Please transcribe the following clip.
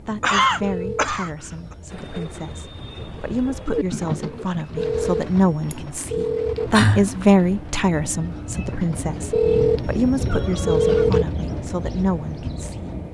That is very tiresome, said the princess. But you must put yourselves in front of me so that no one can see. That is very tiresome, said the princess. But you must put yourselves in front of me so that no one can see.